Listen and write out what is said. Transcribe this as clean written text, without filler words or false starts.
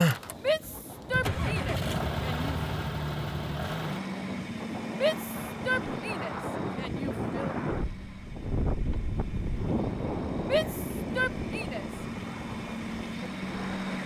Mr. Penis! Mr. Penis! Can you fill? Mr. Penis!